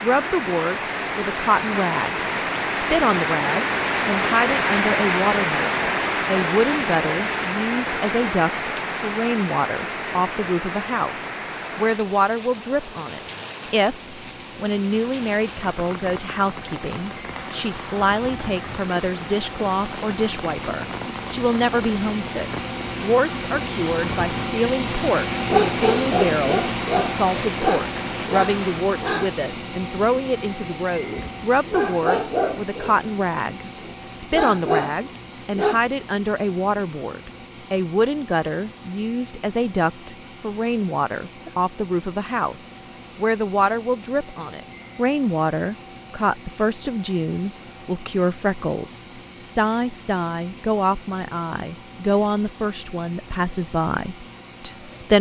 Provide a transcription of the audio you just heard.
Rub the wart with a cotton rag, spit on the rag, and hide it under a water lamp, a wooden gutter used as a duct for rainwater off the roof of a house, where the water will drip on it. If, when a newly married couple go to housekeeping, she slyly takes her mother's dishcloth or dish wiper, she will never be homesick. Warts are cured by stealing pork from the family barrel of salted pork, rubbing the warts with it, and throwing it into the road. Rub the wart with a cotton rag, spit on the rag, and hide it under a waterboard, a wooden gutter used as a duct for rainwater off the roof of a house, where the water will drip on it. Rainwater caught the 1st of June will cure freckles. Sty, sty, go off my eye, go on the first one that passes by.